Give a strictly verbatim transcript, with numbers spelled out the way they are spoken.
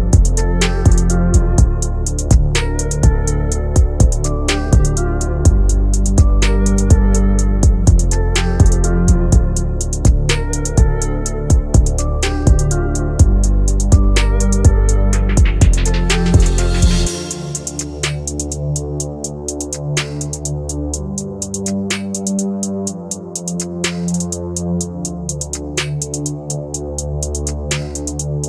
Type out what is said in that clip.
(no speech)